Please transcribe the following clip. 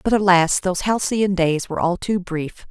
But alas, those halcyon days were all too brief.